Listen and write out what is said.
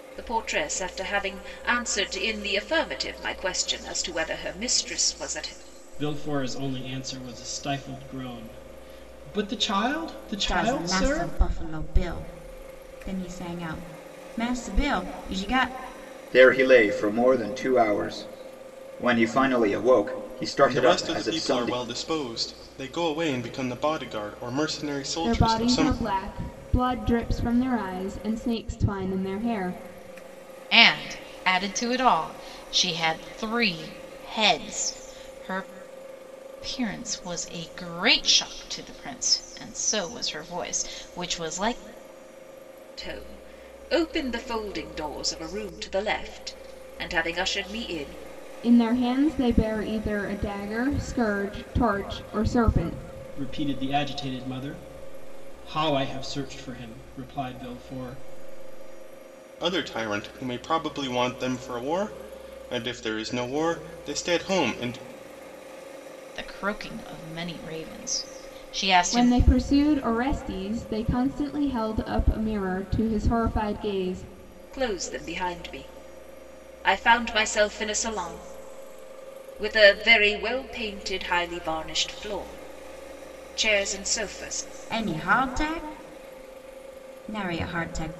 The portress, after having answered in the affirmative my question as to whether her mistress was at home. Villefort's only answer was a stifled groan. But the child? The child, sir? Master Buffalo Bill. Then he sang out, Master Bill, is you got... There he lay for more than 2 hours. When he finally awoke, he started up as if something... The rest of the people are well disposed. They go away and become the bodyguard or mercenary soldiers. Their bodies are black, blood drips from their eyes, and snakes twine in their hair. And, added to it all, she had 3 heads. Her appearance was a great shock to the prince, and so was her voice, which was like... Tone opened the folding doors of a room to the left, and having ushered me in their hands they bear either a dagger, scourge, torch, or serpent, repeated the agitated mother. How I have searched for him, replied Villefort. Other tyrant, who may probably want them for a war, and if there is no war, they stay at home and... The croaking of many ravens. She asked him... When they pursued Orestes, they constantly held up a mirror to his horrified gaze. Closed them behind me. I found myself in a salon, with a very well-painted, highly varnished floor. Chairs and sofas. Any hardtack? Nary a hardtack